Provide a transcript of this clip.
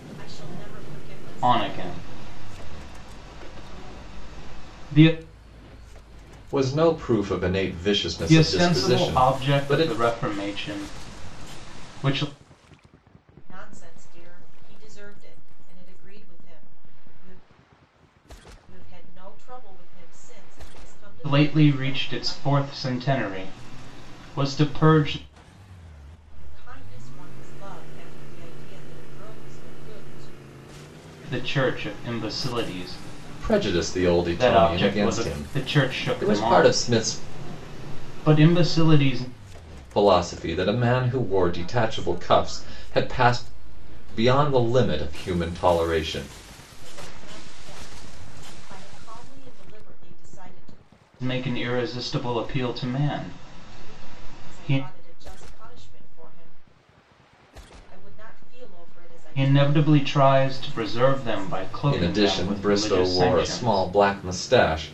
Anakin. Was no proof of innate viciousness of disposition. The ostensible object of the Reformation, which... Nonsense, dear. He deserved it, and it agreed with him. You've had no trouble with him since he has come to... lately reached its 4th centenary, was to purge... Your kindness won his love after the idea that a girl was no good was... The Church of imbecilities. Prejudiced the old Etonian against him. The Church shook them off. It was part of Smith's philosophy that a man who wore detachable cuffs had passed beyond the limit of human toleration. Make an irresistible appeal to man. He inevitably tries to preserve them by cloaking them with religious sanctions. In addition, Bristow wore a small black mustache,